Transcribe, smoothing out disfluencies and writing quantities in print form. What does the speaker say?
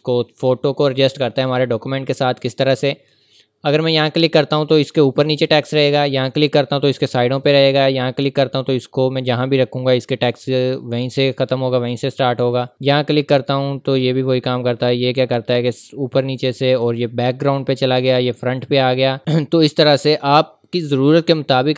को फ़ोटो को एडजस्ट करता है हमारे डॉक्यूमेंट के साथ किस तरह से। अगर मैं यहाँ क्लिक करता हूँ तो इसके ऊपर नीचे टेक्स्ट रहेगा, यहाँ क्लिक करता हूँ तो इसके साइडों पे रहेगा, यहाँ क्लिक करता हूँ तो इसको मैं जहाँ भी रखूँगा इसके टेक्स्ट वहीं से ख़त्म होगा, वहीं से स्टार्ट होगा। यहाँ क्लिक करता हूँ तो ये भी वही काम करता है। ये क्या करता है कि ऊपर नीचे से, और ये बैकग्राउंड पे चला गया, ये फ्रंट पे आ गया। तो इस तरह से आप की ज़रूरत के मुताबिक